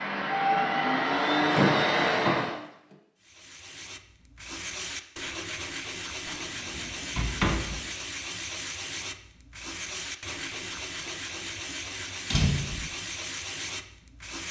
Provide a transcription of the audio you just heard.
(no speech)